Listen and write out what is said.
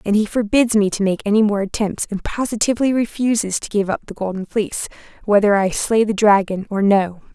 and he forbids me to make any more attempts and positively refuses to give up the golden fleece, whether I slay the dragon or no.